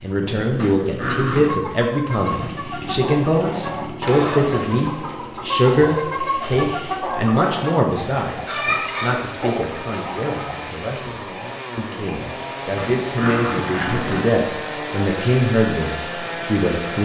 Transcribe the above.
In return, you will get tidbits of every kind: chicken bones, choice bits of meat, sugar, cake, and much more besides, not to speak of kind words and caresses. O king, thou didst command me to be put to death. When the king heard this, he was pleased.